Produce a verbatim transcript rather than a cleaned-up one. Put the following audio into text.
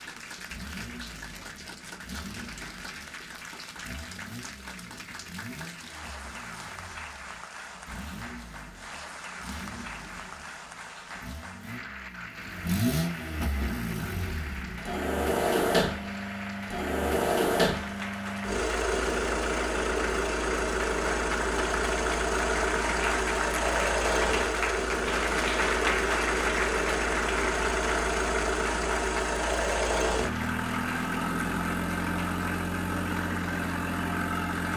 (no speech)